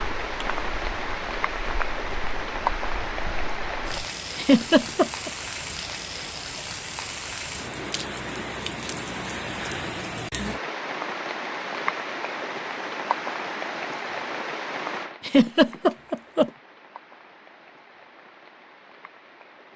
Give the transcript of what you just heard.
(no speech)